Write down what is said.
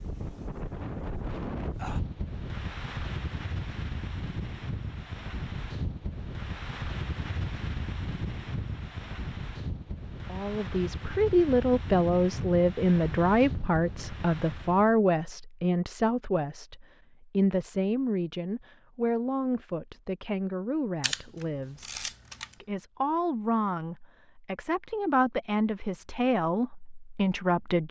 Ah, all of these pretty little fellows live in the dry parts of the far west and southwest, in the same region where Longfoot the kangaroo rat lives. Is all wrong, excepting about the end of his tail," interrupted